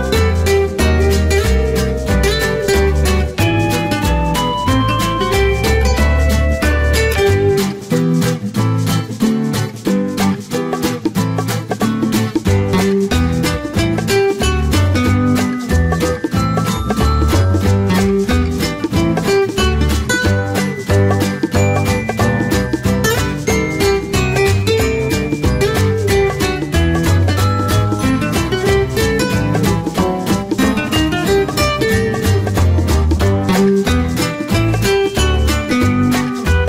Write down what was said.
(no speech)